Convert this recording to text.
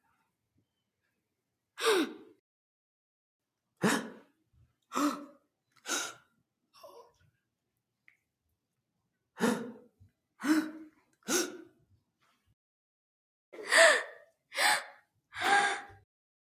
(no speech)